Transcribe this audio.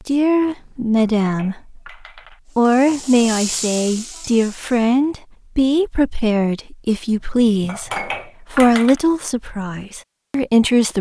Dear Madame, or may I say, dear friend, be prepared, if you please, for a little surprise. Here enters the